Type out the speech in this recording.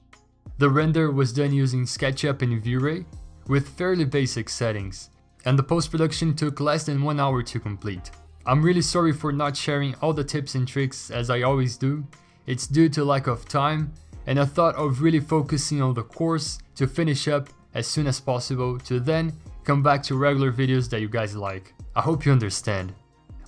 The render was done using SketchUp and V-Ray with fairly basic settings, and the post-production took less than 1 hour to complete. I'm really sorry for not sharing all the tips and tricks as I always do. It's due to lack of time, and I thought of really focusing on the course to finish up as soon as possible to then come back to regular videos that you guys like. I hope you understand.